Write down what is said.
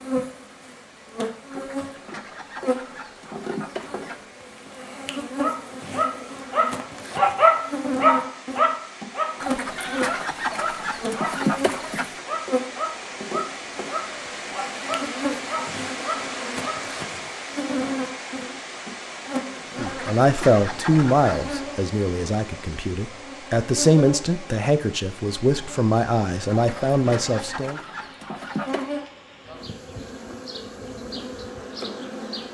And I fell 2 miles, as nearly as I could compute it. At the same instant, the handkerchief was whisked from my eyes, and I found myself standing.